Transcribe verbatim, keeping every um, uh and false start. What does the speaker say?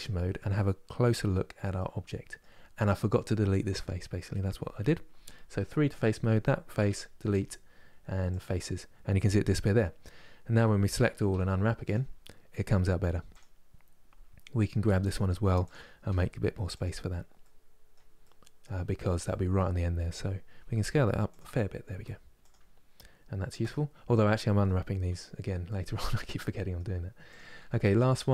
mode and have a closer look at our object. And I forgot to delete this face, basically, that's what I did. So three to face mode, that face, delete, and faces. And you can see it disappear there. And now when we select all and unwrap again, it comes out better. We can grab this one as well and make a bit more space for that. Uh, because that'll be right on the end there. So we can scale that up a fair bit, there we go. And that's useful. Although actually I'm unwrapping these again later on, I keep forgetting I'm doing that. Okay, last one.